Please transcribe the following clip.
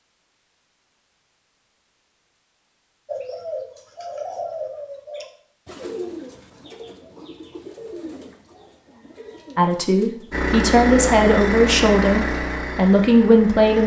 Attitude. He turned his head over his shoulder, and looking Gwynplaine in